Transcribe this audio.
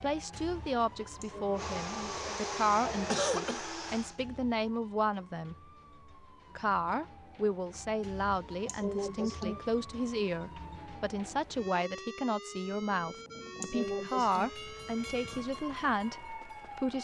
Place 2 of the objects before him, the car and the sheep, and speak the name of one of them. Car, we will say loudly and distinctly close to his ear, but in such a way that he cannot see your mouth. Repeat car and take his little hand, put it